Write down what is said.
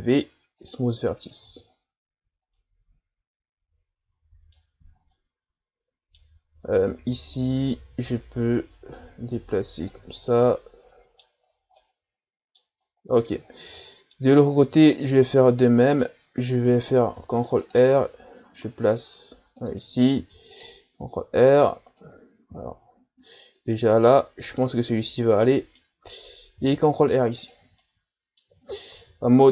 V smooth vertex. Ici, je peux déplacer comme ça. Ok. De l'autre côté, je vais faire de même. Je vais faire CTRL R. Je place ici. CTRL R. Alors, déjà là, je pense que celui-ci va aller. Et CTRL R ici. En mode